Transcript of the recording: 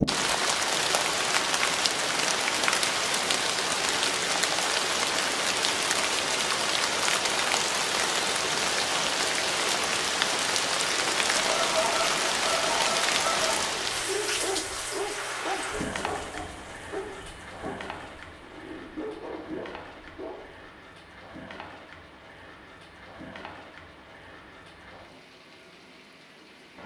(no speech)